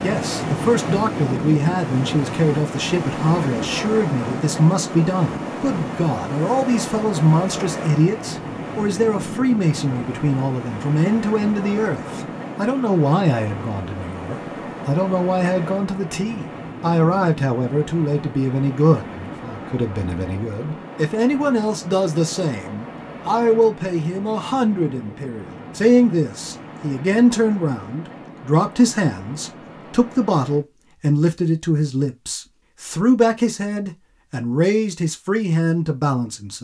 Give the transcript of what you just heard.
Yes, the first doctor that we had when she was carried off the ship at Havre assured me that this must be done. Good God, are all these fellows monstrous idiots? Or is there a Freemasonry between all of them from end to end of the earth? I don't know why I had gone to New York. I don't know why I had gone to the T. I arrived, however, too late to be of any good. If I could have been of any good. If anyone else does the same, I will pay him 100 imperial. Saying this, he again turned round, dropped his hands, took the bottle, and lifted it to his lips, threw back his head, and raised his free hand to balance himself.